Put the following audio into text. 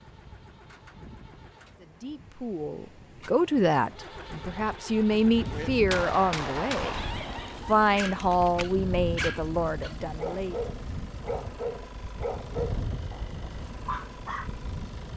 The deep pool. Go to that, and perhaps you may meet fear on the way. Fine haul we made at the Lord of Dunleavy.